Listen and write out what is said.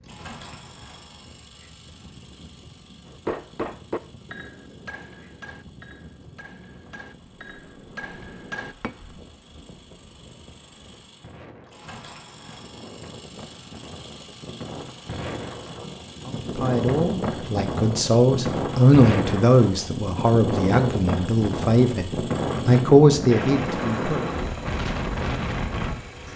All, like good souls, only to those that were horribly ugly and ill-favoured, they caused their head to be put.